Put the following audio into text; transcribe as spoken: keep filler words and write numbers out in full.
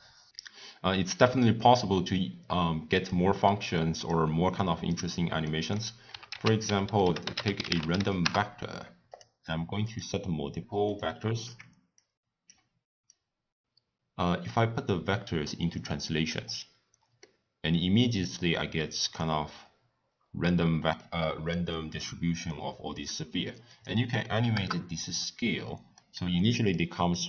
Uh, it's definitely possible to um, get more functions or more kind of interesting animations. For example, take a random vector. I'm going to set multiple vectors. Uh, if I put the vectors into translations, and immediately I get kind of random uh, random distribution of all these spheres. And you can animate this scale. So initially it comes